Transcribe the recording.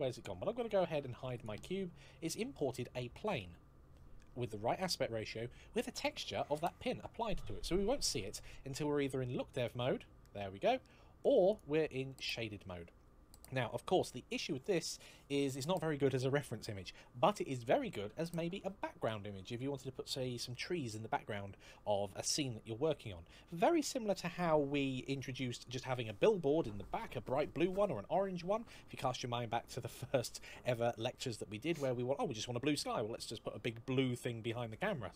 Where's it gone? But I'm going to go ahead and hide my cube. It's imported a plane with the right aspect ratio, with a texture of that pin applied to it. So we won't see it until we're either in look dev mode, there we go, or we're in shaded mode. Now, of course, the issue with this is it's not very good as a reference image, but it is very good as maybe a background image if you wanted to put, say, some trees in the background of a scene that you're working on. Very similar to how we introduced just having a billboard in the back, a bright blue one or an orange one. If you cast your mind back to the first ever lectures that we did where we just want a blue sky, well, let's just put a big blue thing behind the camera.